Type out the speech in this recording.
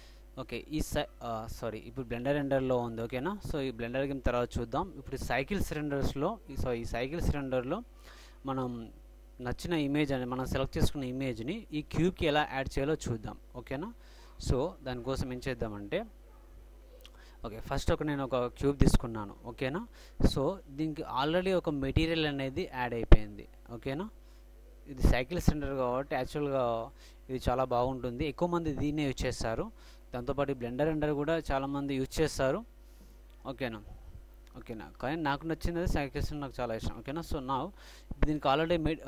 Okay ఈ ఇప్పుడు blender రెండర్లో ఉంది ఓకేనా. సో ఈ బ్లెండర్ గేమ్ తర్వాత చూద్దాం. ఇప్పుడు సైకిల్ సిలిండర్స్లో ఈ సైకిల్ సిలిండర్లో మనం నచ్చిన ఇమేజ్ అని మనం సెలెక్ట్ చేసుకున్న ఇమేజ్ని ఈ క్యూబ్కి ఎలా యాడ్ చేయాలో చూద్దాం ఓకేనా. సో దానికోసం ఏం చేద్దామంటే ఓకే ఫస్ట్ నేను ఒక క్యూబ్ తీసుకున్నాను ఓకేనా. సో దీనికి ఆల్రెడీ ఒక మెటీరియల్ అనేది యాడ్ అయిపోయింది ఓకేనా. ఇది సైకిల్ సిలిండర్ కాబట్టి యాక్చువల్గా ఇది చాలా బాగుంటుంది, ఎక్కువ మంది దీన్నే యూజ్ చేస్తారు. దాంతోపాటు బ్లెండర్ రెండర్ కూడా చాలామంది యూజ్ చేస్తారు ఓకేనా. కానీ నాకు నచ్చినది సైకిల్ సిలిండర్ నాకు చాలా ఇష్టం ఓకేనా. సో నా దీనికి ఆల్రెడీ